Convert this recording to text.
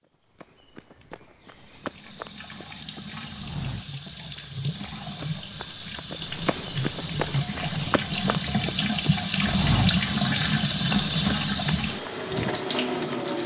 (no speech)